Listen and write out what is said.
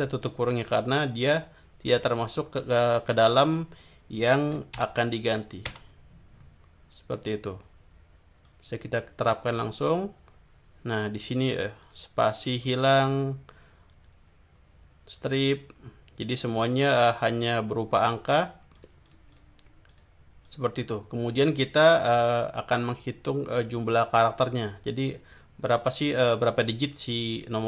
tutup kurungnya karena dia tidak termasuk ke dalam yang akan diganti. Seperti itu. Bisa kita terapkan langsung. Nah, di sini spasi hilang, strip. Jadi semuanya hanya berupa angka. Seperti itu. Kemudian kita akan menghitung jumlah karakternya. Jadi berapa digit si nomor